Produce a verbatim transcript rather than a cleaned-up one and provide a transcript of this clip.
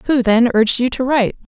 Who then urged you to write?